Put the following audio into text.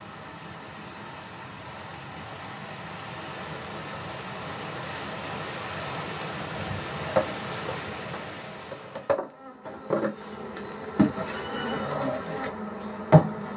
(no speech)